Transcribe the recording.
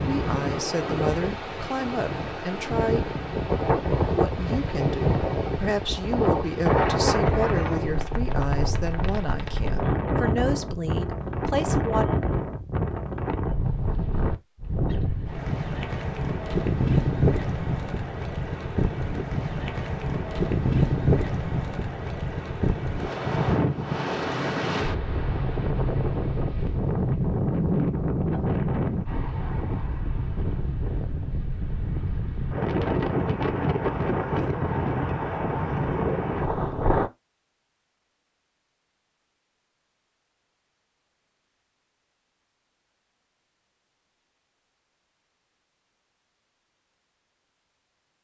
"'Three-Eyes," said the mother, "climb up and try what you can do. Perhaps you will be able to see better with your 3 eyes than One Eye can." For nosebleed, place water